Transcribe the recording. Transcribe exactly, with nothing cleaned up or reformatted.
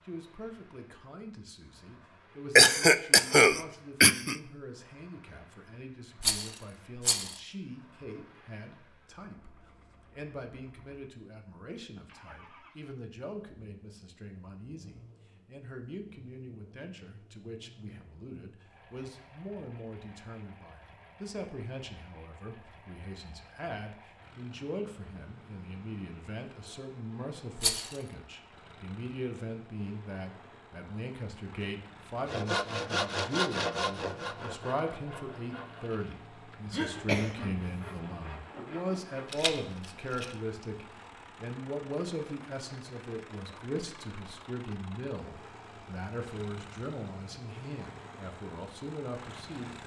She was perfectly kind to Susie. It was positively using her as handicap for any disagreement by feeling that she, Kate, had type. And by being committed to admiration of type, even the joke made Missus Stringham uneasy, and her mute communion with Densher, to which we have alluded, was more and more determined by it. This apprehension, however, we hasten to add, enjoyed for him, in the immediate event, a certain merciful shrinkage. The immediate event being that at Lancaster Gate, five minutes after the duel, prescribed him for eight thirty. Missus Stringham came in alone. It was, at all events, characteristic, and what was of the essence of it was grist to his scribbling mill, matter for his journalizing hand. After all, soon enough to see